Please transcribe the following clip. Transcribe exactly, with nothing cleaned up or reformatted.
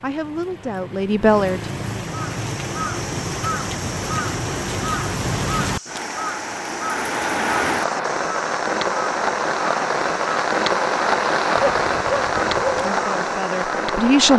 I have little doubt Lady Bellert. But he shall